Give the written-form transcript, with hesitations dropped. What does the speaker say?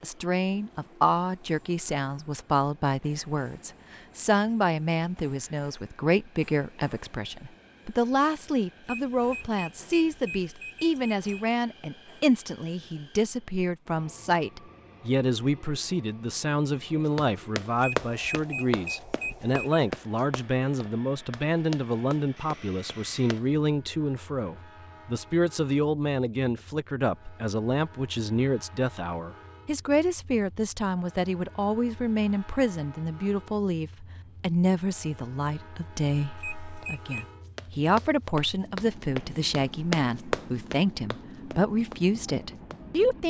A strain of odd, jerky sounds was followed by these words, sung by a man through his nose with great vigor of expression: "But the last leaf of the row of plants seized the beast even as he ran, and instantly he disappeared from sight." Yet as we proceeded, the sounds of human life revived by sure degrees, and at length large bands of the most abandoned of a London populace were seen reeling to and fro. The spirits of the old man again flickered up as a lamp which is near its death hour. His greatest fear at this time was that he would always remain imprisoned in the beautiful leaf and never see the light of day again. He offered a portion of the food to the Shaggy Man, who thanked him but refused it. "Do you think